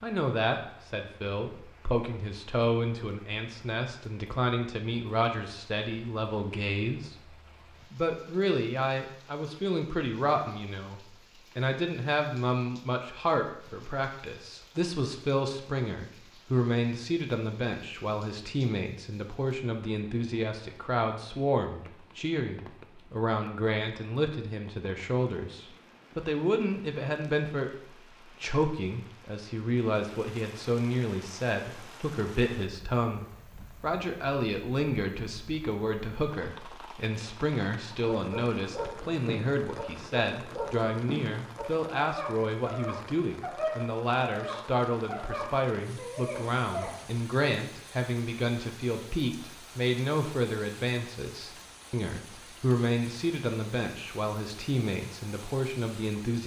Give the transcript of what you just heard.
"I know that," said Phil, poking his toe into an ant's nest and declining to meet Roger's steady, level gaze. "But really, I was feeling pretty rotten, you know, and I didn't have much heart for practice." This was Phil Springer, who remained seated on the bench while his teammates and a portion of the enthusiastic crowd swarmed, cheering, around Grant and lifted him to their shoulders. But they wouldn't if it hadn't been for... Choking, as he realized what he had so nearly said, Hooker bit his tongue. Roger Elliott lingered to speak a word to Hooker, and Springer, still unnoticed, plainly heard what he said. Drawing near, Phil asked Roy what he was doing, and the latter, startled and perspiring, looked round, and Grant, having begun to feel piqued, made no further advances. Springer, who remained seated on the bench while his teammates and a portion of the enthusiastic